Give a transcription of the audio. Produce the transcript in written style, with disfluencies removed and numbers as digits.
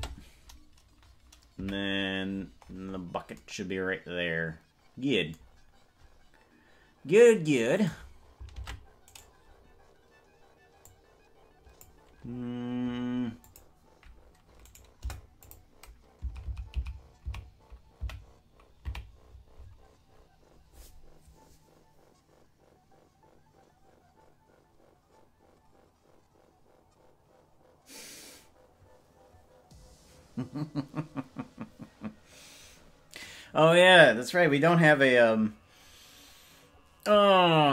And then the bucket should be right there. Good. Good, good. Oh yeah, that's right. We don't have a